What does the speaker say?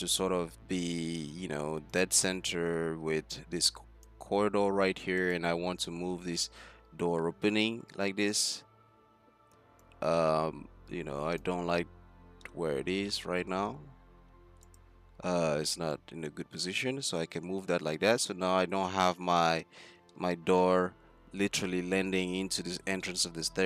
to sort of be, you know, dead center with this corridor right here, and I want to move this door opening like this. You know, I don't like where it is right now. It's not in a good position, so I can move that like that. So now I don't have my door literally landing into this entrance of the stairs.